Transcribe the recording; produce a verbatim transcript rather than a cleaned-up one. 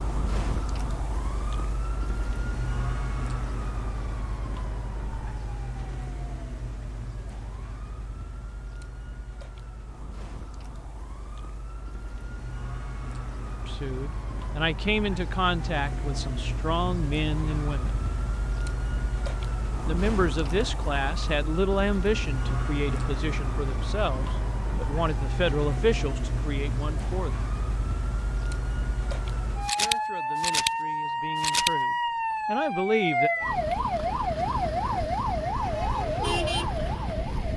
Pursued, and I came into contact with some strong men and women. The members of this class had little ambition to create a position for themselves, but wanted the federal officials to create one for them. The character of the ministry is being improved, and I believe that